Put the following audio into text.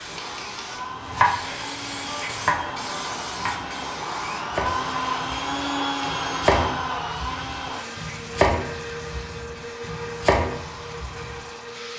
(no speech)